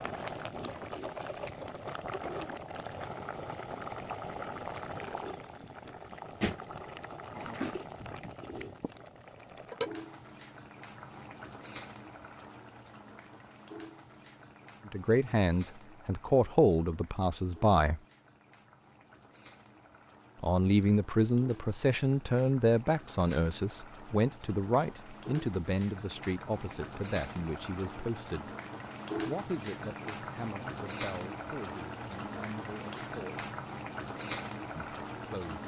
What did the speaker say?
Great hands and caught hold of the passers-by. On leaving the prison, the procession turned their backs on Ursus, went to the right into the bend of the street opposite to that in which he was posted. "What is it that this hammer of a bell causes in the anvil of court?" "Closed